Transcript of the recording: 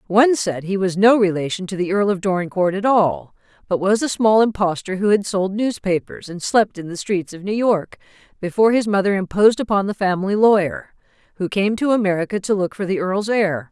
One said he was no relation to the Earl of Dorincourt at all, but was a small impostor who had sold newspapers and slept in the streets of New York before his mother imposed upon the family lawyer, who came to America to look for the Earl's heir.